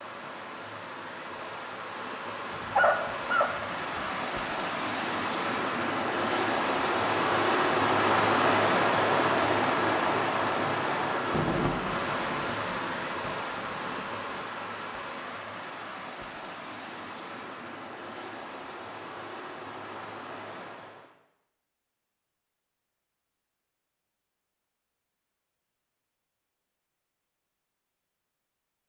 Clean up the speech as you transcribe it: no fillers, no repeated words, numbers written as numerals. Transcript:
(no speech)